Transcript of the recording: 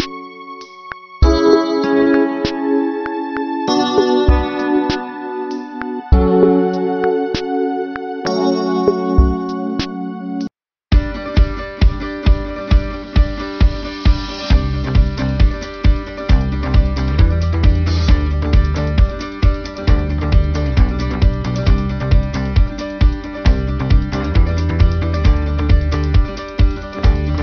(no speech)